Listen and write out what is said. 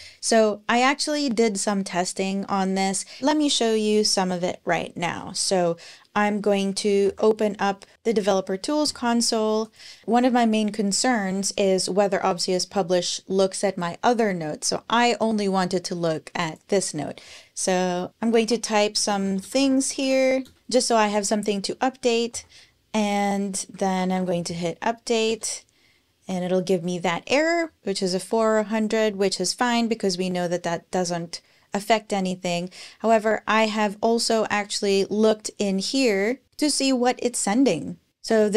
So I actually did some testing on this. Let me show you some of it right now. So I'm going to open up the Developer Tools console. One of my main concerns is whether Obvious Publish looks at my other note. So I only wanted to look at this note. So I'm going to type some things here just so I have something to update. And then I'm going to hit update. And it'll give me that error, which is a 400, which is fine because we know that that doesn't affect anything. However, I have also actually looked in here to see what it's sending. So